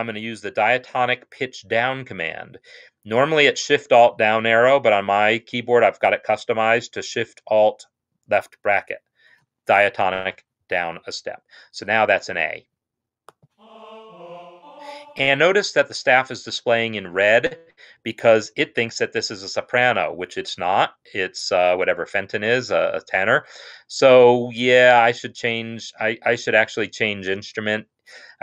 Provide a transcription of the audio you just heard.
I'm going to use the diatonic pitch down command. Normally it's Shift-Alt down arrow, but on my keyboard I've got it customized to Shift-Alt left bracket. Diatonic down a step. So now that's an A. And notice that the staff is displaying in red because it thinks that this is a soprano, which it's not. It's whatever Fenton is, a tenor. So yeah, I should change. I should actually change instrument.